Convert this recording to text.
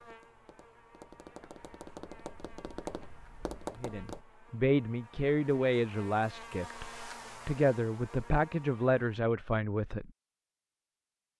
hidden, bade me carried away as her last gift, together with the package of letters I would find with it.